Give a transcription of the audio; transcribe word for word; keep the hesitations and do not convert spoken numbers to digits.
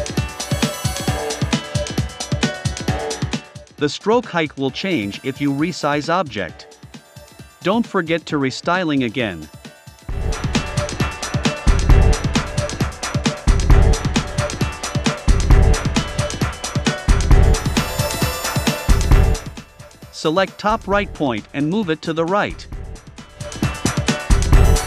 The stroke height will change if you resize object. Don't forget to restyling again. Select top right point and move it to the right.